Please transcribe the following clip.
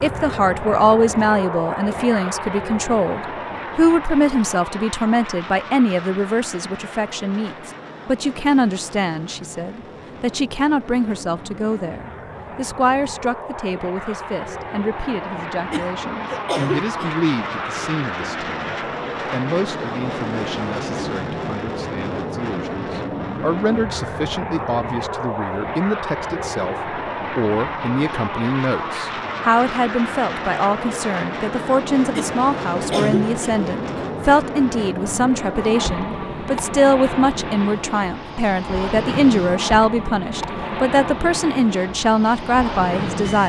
If the heart were always malleable and the feelings could be controlled, who would permit himself to be tormented by any of the reverses which affection meets? But you can understand, she said, that she cannot bring herself to go there. The squire struck the table with his fist and repeated his ejaculations. It is believed that the scene of this tale, and most of the information necessary to understand its allusions, are rendered sufficiently obvious to the reader in the text itself or in the accompanying notes. How it had been felt by all concerned that the fortunes of the small house were in the ascendant, felt indeed with some trepidation, but still with much inward triumph, apparently that the injurer shall be punished, but that the person injured shall not gratify his desire.